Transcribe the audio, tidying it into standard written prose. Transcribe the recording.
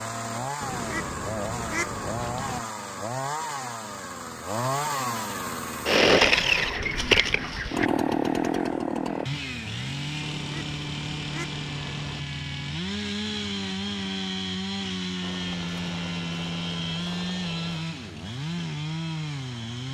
(no speech)